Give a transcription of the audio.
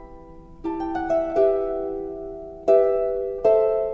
(no speech)